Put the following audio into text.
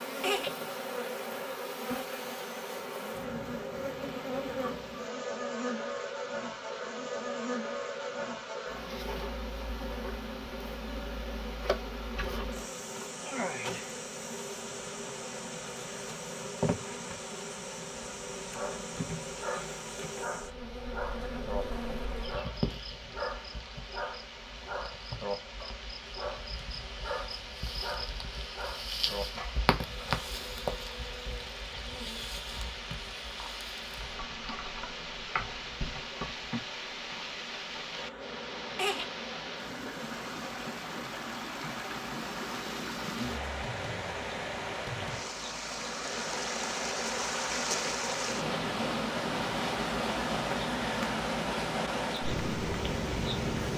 (no speech)